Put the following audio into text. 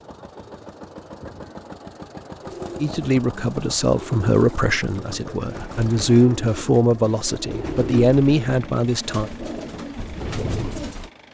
Repeatedly recovered herself from her repression, as it were, and resumed her former velocity, but the enemy had by this time